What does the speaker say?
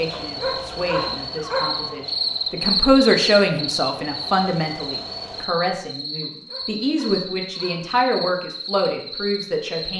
persuasion of this composition. The composer showing himself in a fundamentally caressing mood. The ease with which the entire work is floated proves that Chopin